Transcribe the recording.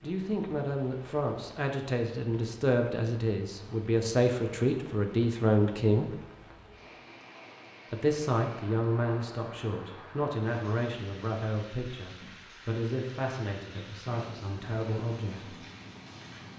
Do you think, Madame, that France, agitated and disturbed as it is, would be a safe retreat for a dethroned king?" At this sight the young man stopped short, not in admiration of Raphael's picture, but as if fascinated at the sight of some terrible object.